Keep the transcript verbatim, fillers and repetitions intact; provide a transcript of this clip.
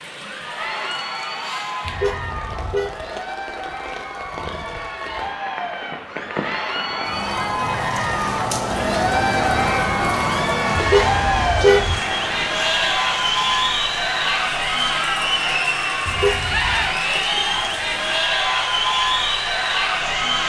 (no speech)